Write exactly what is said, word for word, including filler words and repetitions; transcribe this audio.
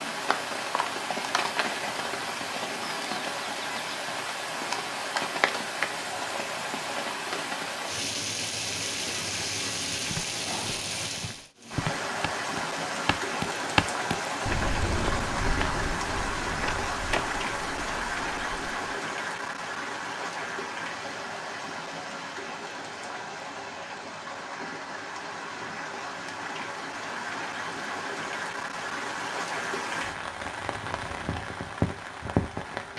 (no speech)